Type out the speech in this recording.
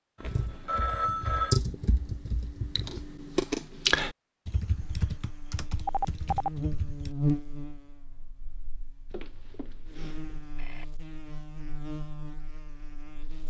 (no speech)